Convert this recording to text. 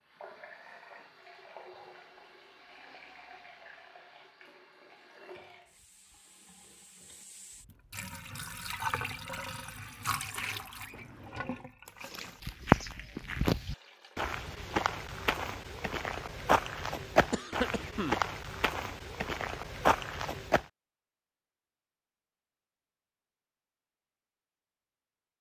(no speech)